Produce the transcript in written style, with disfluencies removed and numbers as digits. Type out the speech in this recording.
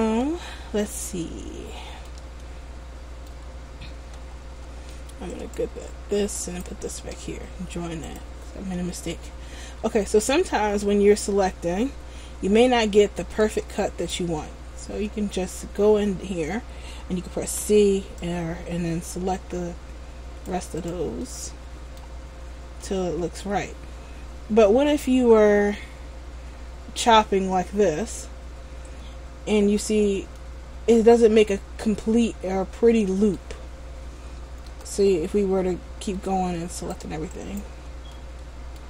Let's see. I'm gonna get this and then put this back here and join that. I made a mistake. Okay, so sometimes when you're selecting, you may not get the perfect cut that you want. So you can just go in here and you can press C and then select the rest of those till it looks right. But what if you were chopping like this and you see it doesn't make a complete or a pretty loop? See, if we were to keep going and selecting everything,